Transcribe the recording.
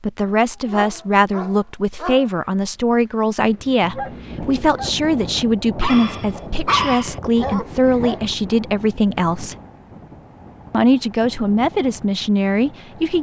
but the rest of us rather looked with favor on the Story Girl's idea. We felt sure that she would do penance as picturesquely and thoroughly as she did everything else. Money to go to a Methodist missionary, you could